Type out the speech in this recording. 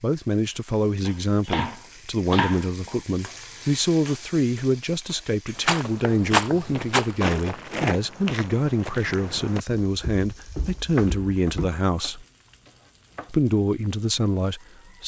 Both managed to follow his example, to the wonderment of the footman, who saw the three who had just escaped a terrible danger walking together gaily as, under the guiding pressure of Sir Nathaniel's hand, they turned to re-enter the house. Open door into the sunlight.